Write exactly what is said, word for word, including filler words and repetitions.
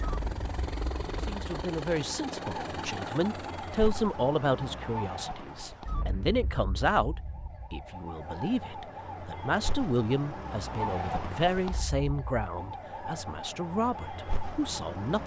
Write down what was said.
Seems to have been a very sensible old gentleman. Tells him all about his curiosities. And then it comes out, if you will believe it, that Master William has been over the very same ground as Master Robert, who saw nothing.